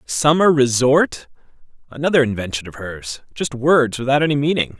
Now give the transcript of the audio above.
Summer resort? Another invention of hers. Just words without any meaning.